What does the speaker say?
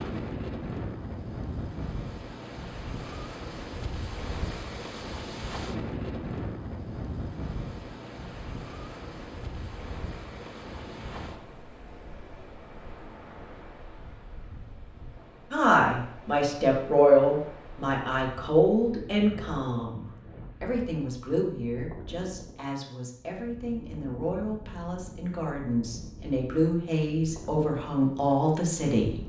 Hi, my step royal, my eye cold and calm. Everything was blue here, just as was everything in the royal palace and gardens, and a blue haze overhung all the city.